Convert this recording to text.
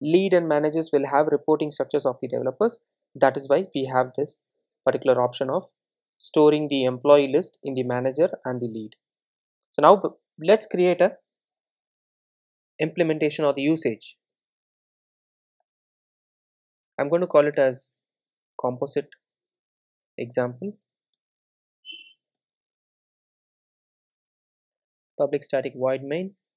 lead and managers will have reporting structures of the developers. That is why we have this particular option of storing the employee list in the manager and the lead. So now let's create a implementation or the usage. I'm going to call it as composite example. Public static void main